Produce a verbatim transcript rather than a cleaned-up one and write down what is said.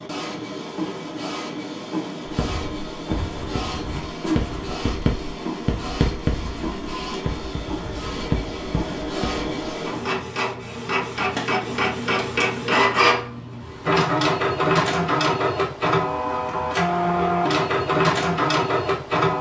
(no speech)